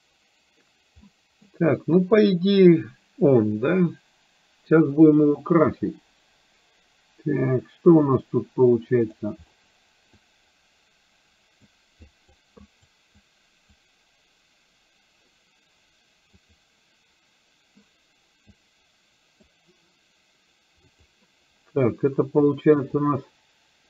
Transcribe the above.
Так, ну по идее он, да? Сейчас будем его красить. Так, что у нас тут получается? Так, это получается у нас